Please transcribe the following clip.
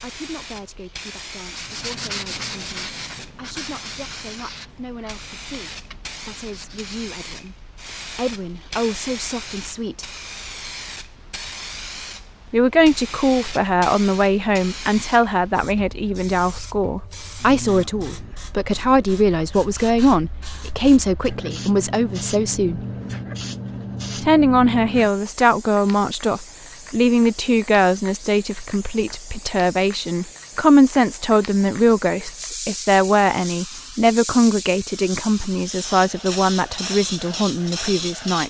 I could not bear to go to that dance before so large a company. I should not object so much if no one else could see. That is, with you, Edwin. Edwin, oh, so soft and sweet. We were going to call for her on the way home and tell her that we had evened our score. I saw it all, but could hardly realise what was going on. It came so quickly and was over so soon. Turning on her heel, the stout girl marched off, leaving the two girls in a state of complete perturbation. Common sense told them that real ghosts, if there were any, never congregated in companies the size of the one that had risen to haunt them the previous night.